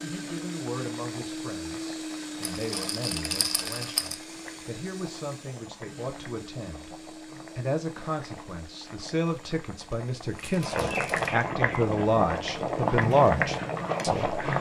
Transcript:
He had given word among his friends, and they were many against Valentia, that here was something which they ought to attend, and as a consequence, the sale of tickets by Mr. Kinsler, acting for the lodge, had been large.